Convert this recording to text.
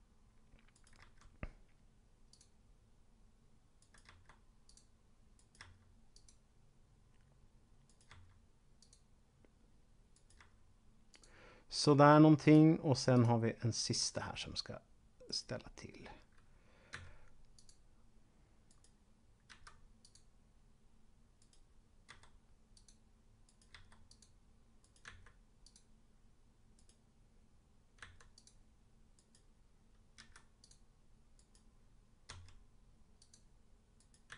Så där någonting, och sen har vi en sista här som ska ställa till.